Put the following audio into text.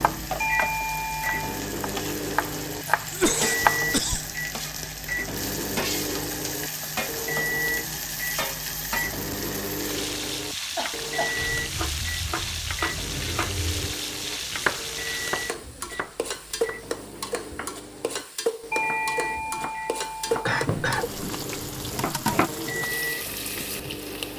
(no speech)